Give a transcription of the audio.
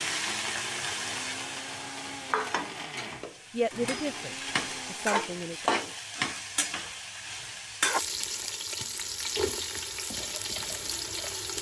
Yet with a difference, with something in its own.